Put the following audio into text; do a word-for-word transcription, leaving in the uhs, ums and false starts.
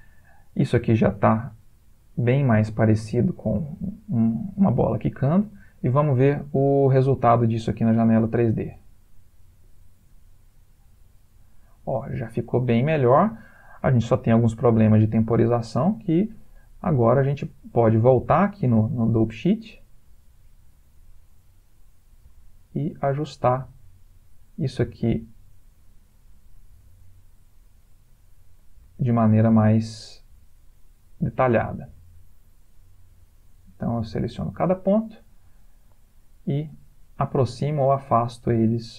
Isso aqui já está bem mais parecido com um, uma bola quicando. E vamos ver o resultado disso aqui na janela três D. Ó, já ficou bem melhor. A gente só tem alguns problemas de temporização que agora a gente pode voltar aqui no, no Dope Sheet e ajustar isso aqui de maneira mais detalhada. Então eu seleciono cada ponto e aproximo ou afasto eles